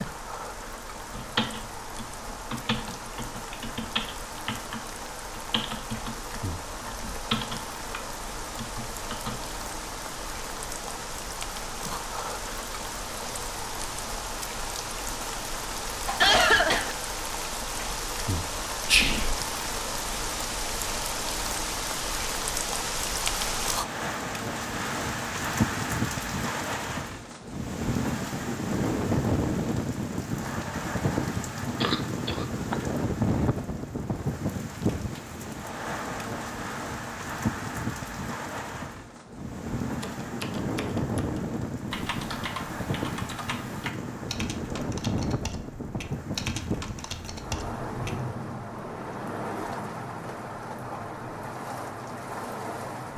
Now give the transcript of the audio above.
(no speech)